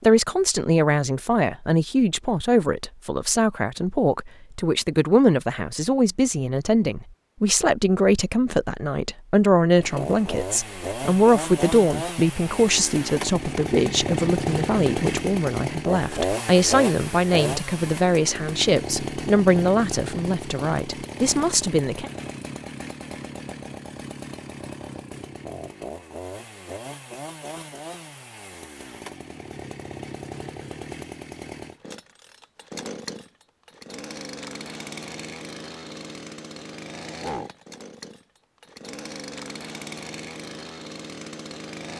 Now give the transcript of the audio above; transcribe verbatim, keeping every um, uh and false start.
There is constantly a rousing fire and a huge pot over it, full of sauerkraut and pork, to which the good woman of the house is always busy in attending. We slept in greater comfort that night, under our Nertron blankets, and were off with the dawn, leaping cautiously to the top of the ridge overlooking the valley which Walmer and I had left. I assigned them by name to cover the various hand ships, numbering the latter from left to right. This must have been the case.